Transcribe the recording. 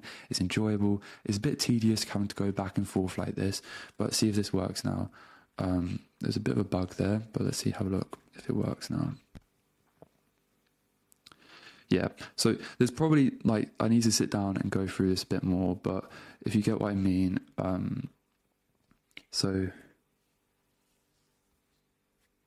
It's enjoyable. It's a bit tedious having to go back and forth like this, but see if this works now. There's a bit of a bug there, but let's see, have a look if it works now. Yeah, so there's probably, like, I need to sit down and go through this a bit more, but if you get what I mean, so